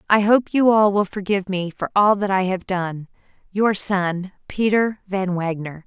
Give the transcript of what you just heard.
I hope you all will forgive me for all that I have done. Your son, Peter Van Wagner.